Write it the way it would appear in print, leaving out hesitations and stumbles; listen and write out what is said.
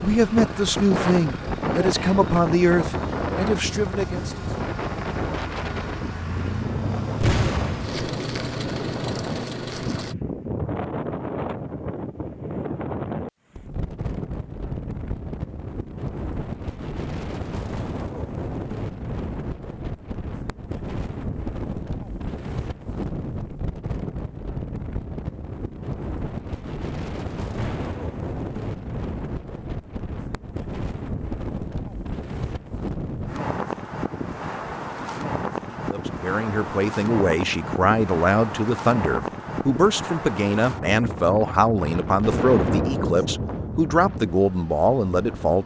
We have met this new thing that has come upon the earth and have striven against it. Tearing her plaything away, she cried aloud to the thunder, who burst from Pegāna and fell howling upon the throat of the Eclipse, who dropped the golden ball and let it fall